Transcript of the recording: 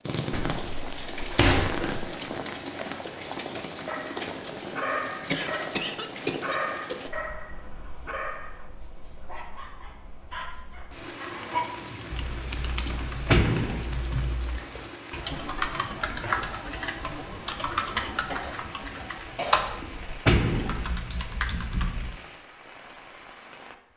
(no speech)